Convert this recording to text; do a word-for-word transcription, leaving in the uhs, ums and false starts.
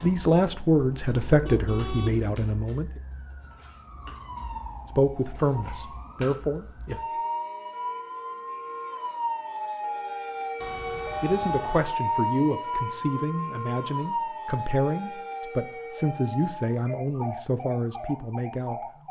These last words had affected her, he made out in a moment. Spoke with firmness. Therefore, if it isn't a question for you of conceiving, imagining, comparing, but since, as you say, I'm only so far as people make out